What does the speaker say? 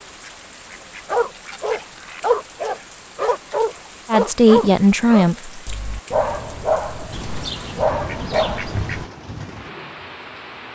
Sad state, yet in triumph.